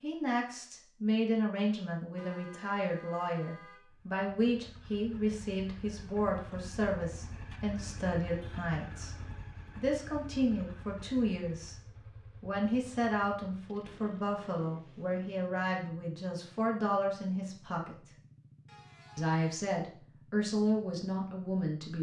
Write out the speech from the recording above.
He next made an arrangement with a retired lawyer, by which he received his board for service and studied nights. This continued for 2 years, when he set out on foot for Buffalo, where he arrived with just $4 in his pocket. As I have said, Ursula was not a woman to be